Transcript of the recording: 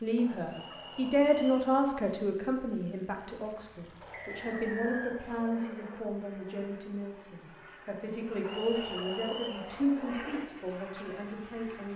Leave her. He dared not ask her to accompany him back to Oxford, which had been one of the plans he had formed on the journey to Milton. Her physical exhaustion was evidently too complete for her to undertake any